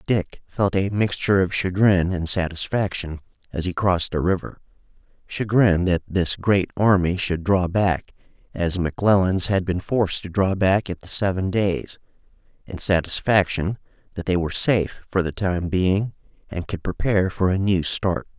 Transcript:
Dick felt a mixture of chagrin and satisfaction as he crossed the river. Chagrin that this great army should draw back, as McClellan's had been forced to draw back at the 7 days, and satisfaction that they were safe for the time being and could prepare for a new start.